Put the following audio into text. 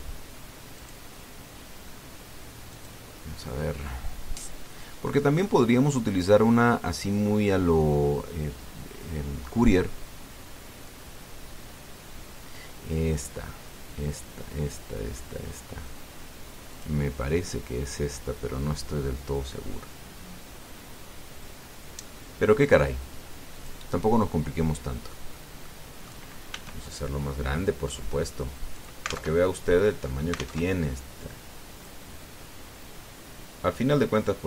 Vamos a ver. Porque también podríamos utilizar una así muy a lo Courier. Esta. Me parece que es esta, pero no estoy del todo seguro. Pero qué caray. Tampoco nos compliquemos tanto. Vamos a hacerlo más grande, por supuesto. Porque vea usted el tamaño que tiene. Al final de cuentas,